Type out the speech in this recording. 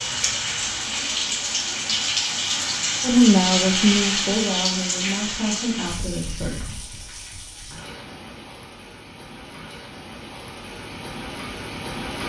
And now let's move full round and we're not passing after this first.